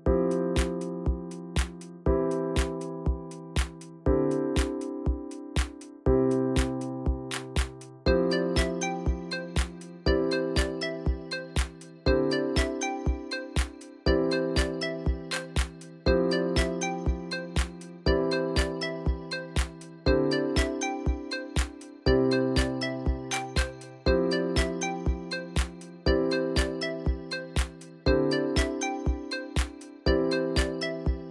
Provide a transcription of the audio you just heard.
(no speech)